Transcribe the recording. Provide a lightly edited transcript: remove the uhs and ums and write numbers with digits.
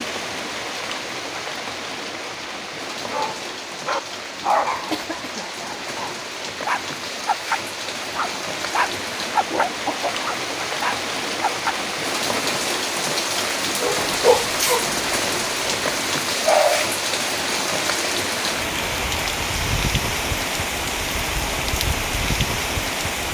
(no speech)